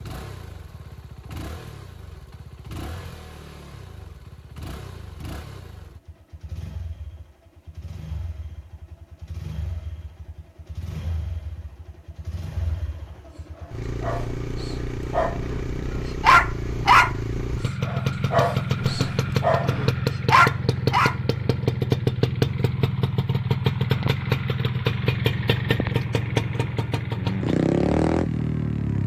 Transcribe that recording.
(no speech)